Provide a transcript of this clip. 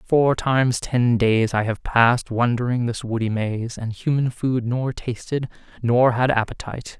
4 times 10 days I have passed wandering this woody maze, and human food nor tasted, nor had appetite.